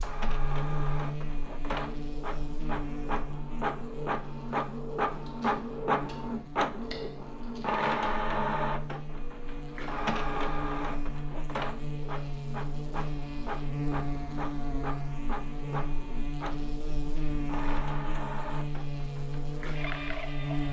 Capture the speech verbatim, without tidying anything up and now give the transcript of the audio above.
(no speech)